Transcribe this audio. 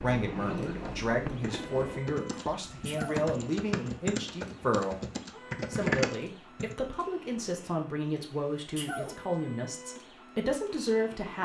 Rangan murmured, dragging his forefinger across the handrail and leaving an inch-deep furrow. Similarly, if the public insists on bringing its woes to its columnists, it doesn't deserve to have